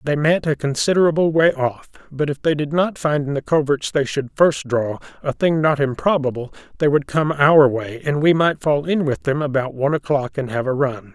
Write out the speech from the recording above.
They met a considerable way off, but if they did not find in the coverts they should first draw, a thing not improbable, they would come our way, and we might fall in with them about 1 o'clock and have a run.